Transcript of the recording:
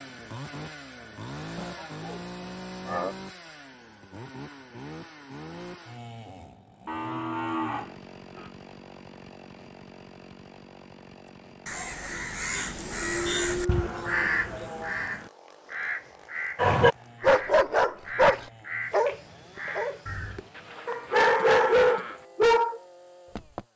(no speech)